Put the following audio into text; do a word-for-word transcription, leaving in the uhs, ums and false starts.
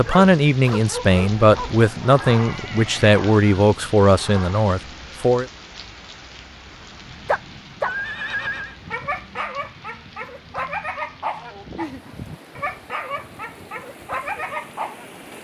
Upon an evening in Spain, but with nothing which that word evokes for us in the north, for